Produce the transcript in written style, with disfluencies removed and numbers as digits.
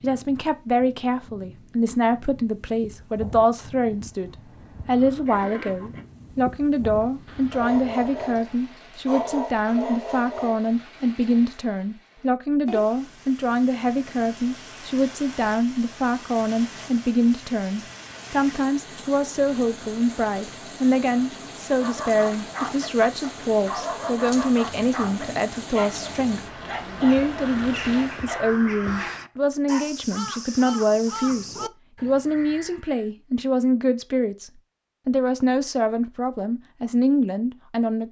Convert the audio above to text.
It has been kept very carefully, and is now put in the place where the doll's throne stood a little while ago." Locking the door, and drawing the heavy curtain, she would sit down in the far corner and begin to turn. Locking the door, and drawing the heavy curtain, she would sit down in the far corner and begin to turn. Sometimes she was so hopeful and bright, and again so despairing. If these wretched dwarfs were going to make anything to add to Thor's strength, he knew that it would be his own ruin. It was an engagement she could not well refuse. It was an amusing play, and she was in good spirits, and there was no servant problem, as in England and on the